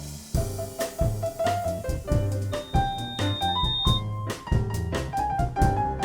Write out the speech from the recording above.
(no speech)